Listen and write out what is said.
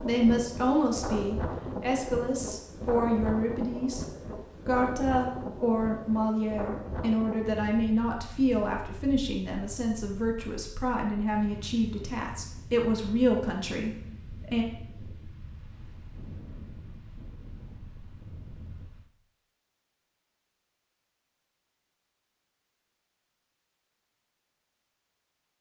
They must almost be Aeschylus or Euripides, Goethe or Molière, in order that I may not feel after finishing them a sense of virtuous pride in having achieved a task. It was real country.